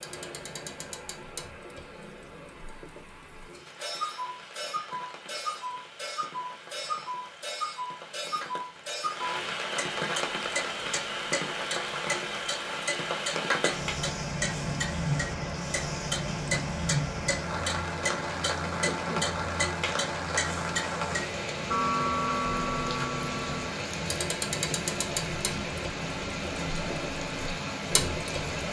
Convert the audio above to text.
(no speech)